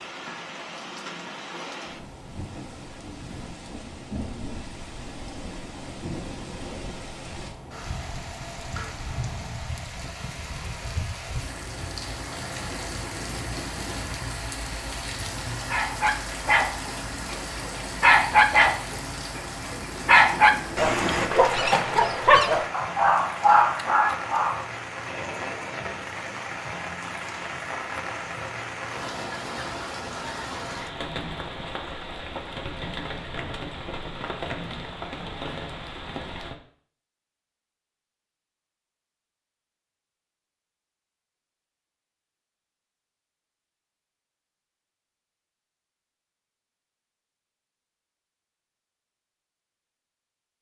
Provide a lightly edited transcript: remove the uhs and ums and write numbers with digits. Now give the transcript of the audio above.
(no speech)